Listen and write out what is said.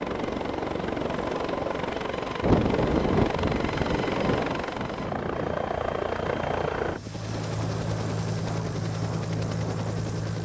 (no speech)